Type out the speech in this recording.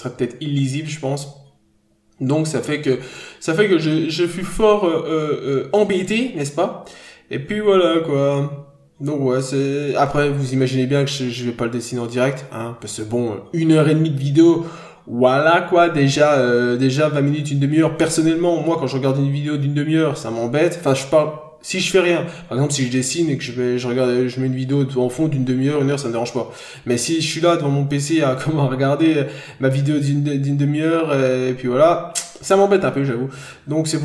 serait peut-être illisible, je pense. Donc ça fait que je fus fort embêté, n'est-ce pas? Et puis voilà quoi. Donc ouais, c'est... Après, vous imaginez bien que je vais pas le dessiner en direct, hein, parce que bon, 1h30 de vidéo, voilà quoi, déjà 20 minutes, une demi-heure. Personnellement, moi, quand je regarde une vidéo d'une demi-heure, ça m'embête. Enfin, je parle, si je fais rien. Par exemple, si je dessine et que je mets une vidéo en fond d'une demi-heure, 1 heure, ça me dérange pas. Mais si je suis là devant mon PC à regarder ma vidéo d'une demi-heure, et puis voilà, ça m'embête un peu, j'avoue. Donc c'est